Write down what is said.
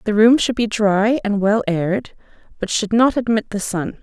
The room should be dry and well aired, but should not admit the sun.